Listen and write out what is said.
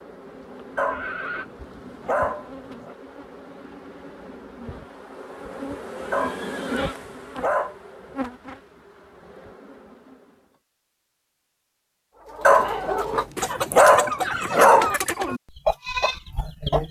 (no speech)